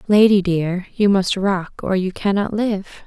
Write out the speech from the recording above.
Lady dear, you must rock or you cannot live.